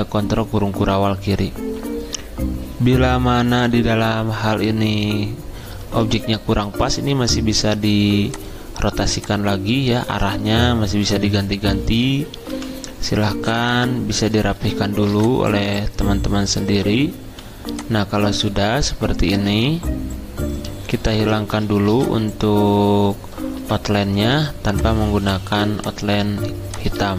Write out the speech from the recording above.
kontrol kurung kurawal kiri. Bila mana di dalam hal ini objeknya kurang pas, ini masih bisa dirotasikan lagi ya, arahnya masih bisa diganti-ganti. Silahkan bisa dirapihkan dulu oleh teman-teman sendiri. Nah, kalau sudah seperti ini, kita hilangkan dulu untuk outline-nya tanpa menggunakan outline hitam.